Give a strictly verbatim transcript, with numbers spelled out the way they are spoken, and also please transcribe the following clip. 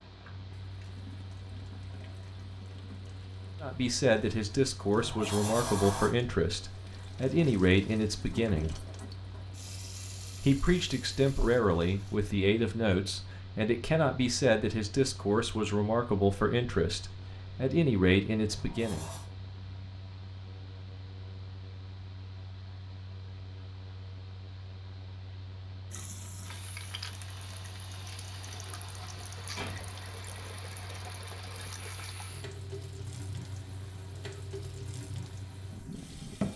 It cannot be said that his discourse was remarkable for interest, at any rate in its beginning. He preached extemporarily, with the aid of notes, and it cannot be said that his discourse was remarkable for interest, at any rate in its beginning.